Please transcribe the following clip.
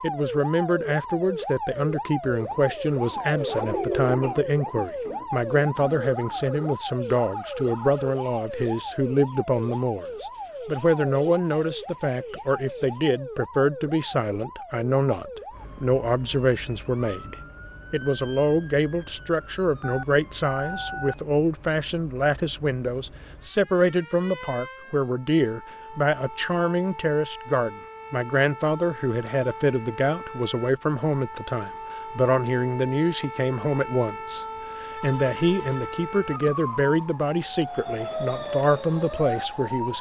It was remembered afterwards that the underkeeper in question was absent at the time of the inquiry, my grandfather having sent him with some dogs to a brother-in-law of his who lived upon the moors. But whether no one noticed the fact, or if they did, preferred to be silent, I know not. No observations were made. It was a low, gabled structure of no great size, with old-fashioned lattice windows, separated from the park, where were deer, by a charming terraced garden. My grandfather, who had had a fit of the gout, was away from home at the time, but on hearing the news he came home at once, and that he and the keeper together buried the body secretly, not far from the place where he was